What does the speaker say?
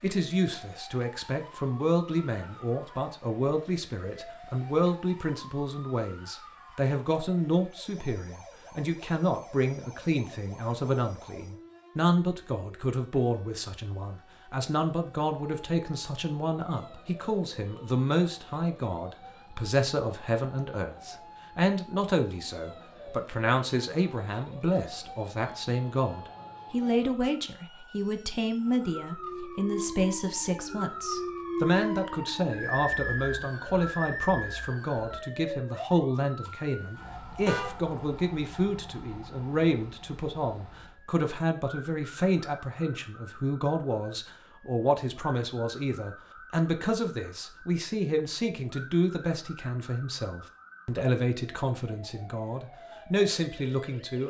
It is useless to expect from worldly men aught but a worldly spirit and worldly principles and ways. They have gotten naught superior, and you cannot bring a clean thing out of an unclean. None but God could have borne with such an one, as none but God would have taken such an one up. He calls him the Most High God, possessor of heaven and earth, and not only so, but pronounces Abraham blessed of that same God. He laid a wager he would tame Medea in the space of 6 months. The man that could say, after a most unqualified promise from God to give him the whole land of Canaan, if God will give me food to eat and raiment to put on, could have had but a very faint apprehension of who God was, or what his promise was either, and because of this we see him seeking to do the best he can for himself, and elevated confidence in God, no simply looking to